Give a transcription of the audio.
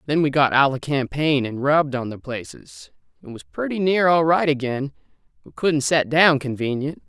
Then we got Elecampane and rubbed on the places. It was pretty near all right again, but couldn't set down convenient.